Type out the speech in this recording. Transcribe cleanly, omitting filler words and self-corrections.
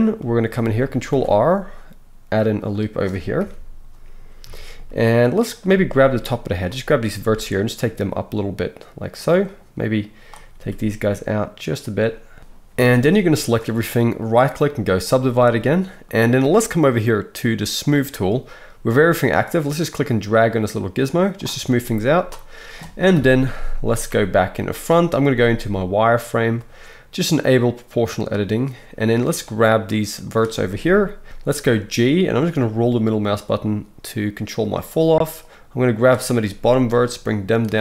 We're going to come in here, Control R, add in a loop over here. And let's maybe grab the top of the head. Just grab these verts here and just take them up a little bit like so. Maybe take these guys out just a bit. And then you're going to select everything, right click and go subdivide again. And then let's come over here to the smooth tool. With everything active, let's just click and drag on this little gizmo just to smooth things out. And then let's go back in the front. I'm going to go into my wireframe, just enable proportional editing. And then let's grab these verts over here. Let's go G, and I'm just going to roll the middle mouse button to control my fall off. I'm going to grab some of these bottom verts, bring them down